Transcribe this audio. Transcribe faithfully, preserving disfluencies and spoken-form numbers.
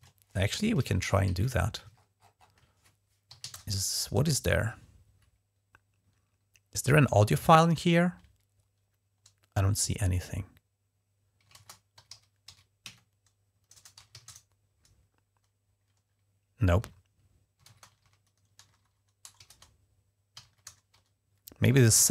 Actually, we can try and do that. Is what is there? Is there an audio file in here? I don't see anything. Nope. Maybe the